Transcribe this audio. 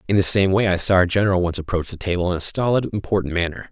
In the same way, I saw our general once approach the table in a stolid, important manner.